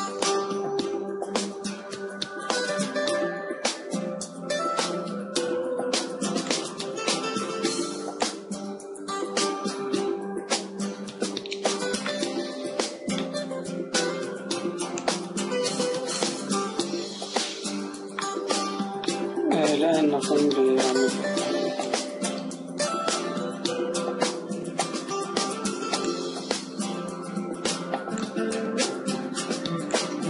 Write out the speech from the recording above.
لا نقوم بعمل